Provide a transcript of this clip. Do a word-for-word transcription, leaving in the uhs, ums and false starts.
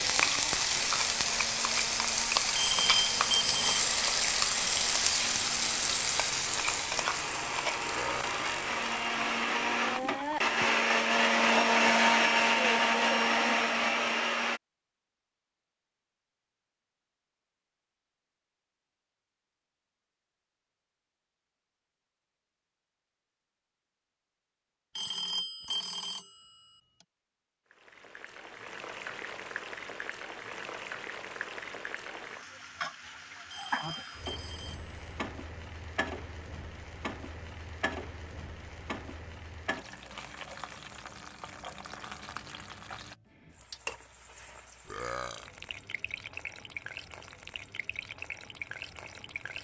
(no speech)